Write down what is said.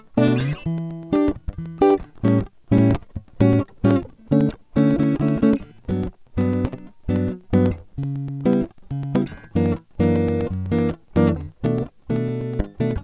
(no speech)